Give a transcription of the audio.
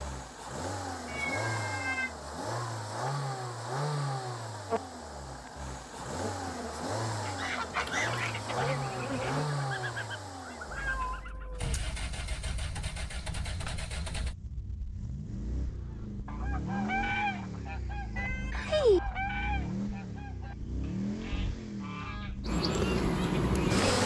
(no speech)